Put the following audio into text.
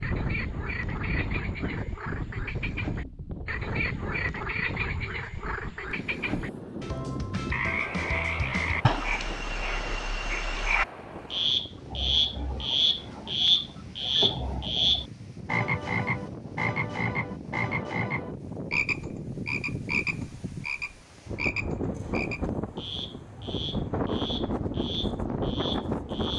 (no speech)